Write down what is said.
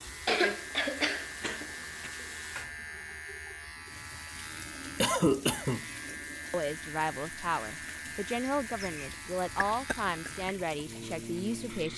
Always the rival of power. The general government will at all times stand ready to check the usurpation